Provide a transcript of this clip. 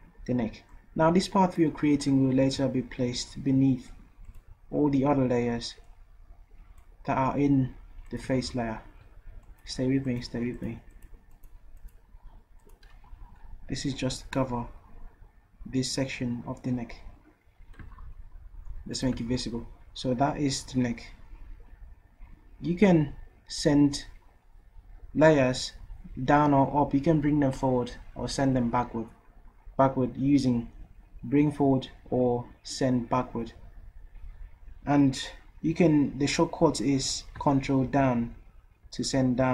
the neck. Now this path we are creating will later be placed beneath all the other layers that are in the face layer. Stay with me, stay with me. This is just to cover this section of the neck. Let's make it visible. So that is the neck. You can send layers down or up. You can bring them forward or send them backward using bring forward or send backward. And you can, the shortcut is Control down to send down.